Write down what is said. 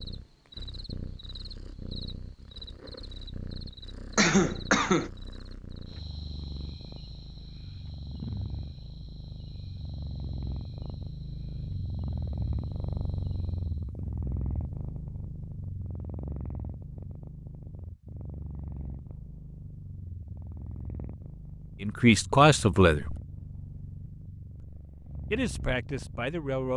Increased cost of leather. It is practiced by the railroad